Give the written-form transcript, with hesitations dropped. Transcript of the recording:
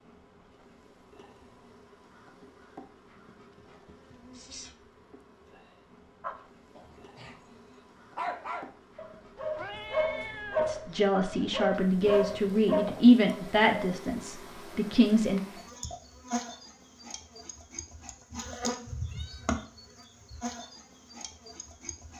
Jealousy sharpened the gaze to read, even at that distance, the king's